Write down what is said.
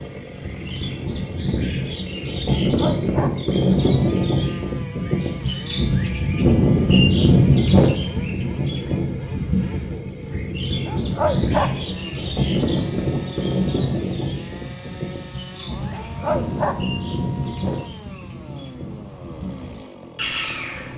(no speech)